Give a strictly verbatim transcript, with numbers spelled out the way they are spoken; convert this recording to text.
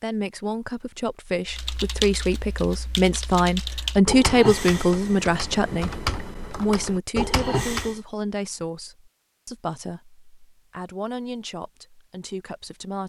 Then mix one cup of chopped fish with three sweet pickles, minced fine, and two tablespoonfuls of madras chutney. Moisten with two tablespoonfuls of hollandaise sauce, of butter. Add one onion chopped and two cups of tomato.